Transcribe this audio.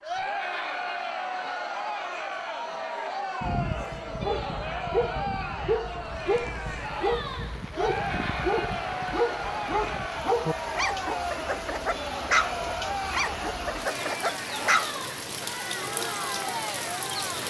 (no speech)